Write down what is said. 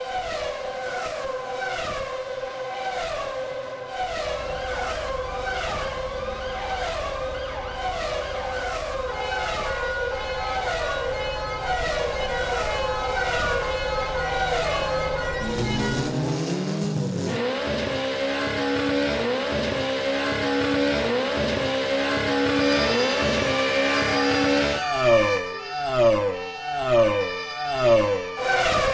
(no speech)